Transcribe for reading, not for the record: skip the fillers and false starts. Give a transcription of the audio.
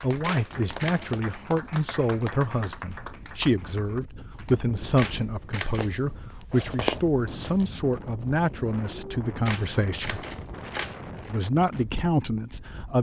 "A wife is naturally heart and soul with her husband," she observed, with an assumption of composure which restored some sort of naturalness to the conversation. It was not the countenance of